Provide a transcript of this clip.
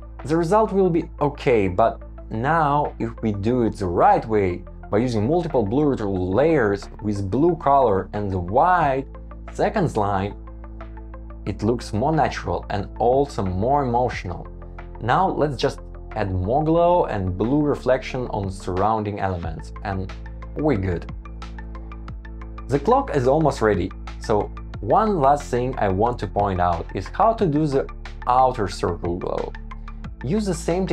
The result will be okay, but now if we do it the right way, by using multiple blue layers with blue color and the white second line, it looks more natural and also more emotional. Now let's just add more glow and blue reflection on surrounding elements, and we're good. The clock is almost ready, so one last thing I want to point out is how to do the outer circle glow. Use the same